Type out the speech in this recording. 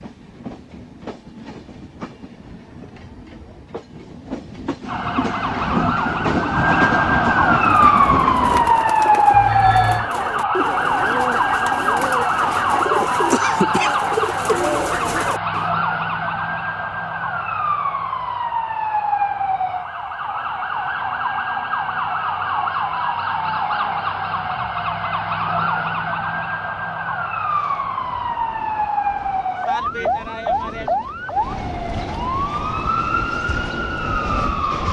(no speech)